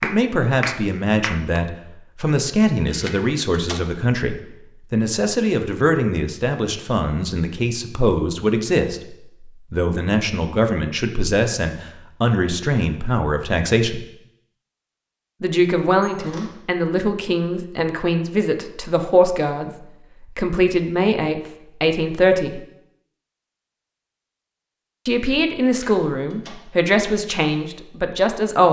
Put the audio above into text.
It may perhaps be imagined that, from the scantiness of the resources of the country, the necessity of diverting the established funds in the case supposed would exist, though the national government should possess an unrestrained power of taxation. The Duke of Wellington and the little King's and Queen's visit to the Horse Guards, completed May 8, 1830. She appeared in the schoolroom. Her dress was changed, but just as old